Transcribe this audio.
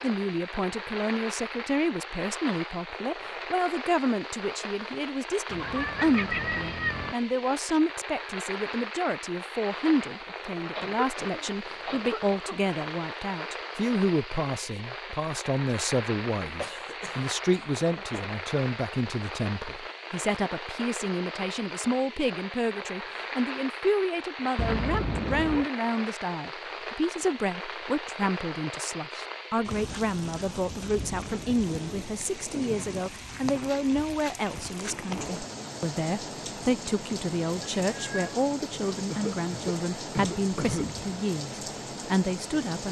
The newly appointed colonial secretary was personally popular, while the government to which he adhered was distinctly unpopular, and there was some expectancy that the majority of 400 obtained at the last election would be altogether wiped out. Few who were passing passed on their several ways, and the street was empty when I turned back into the temple. He set up a piercing imitation of a small pig in purgatory, and the infuriated mother ramped round and round the stile. The pieces of bread were trampled into slush. Our great-grandmother brought the roots out from England with her 60 years ago, and they grow nowhere else in this country. With there, they took you to the old church where all the children and grandchildren had been christened for years, and they stood up and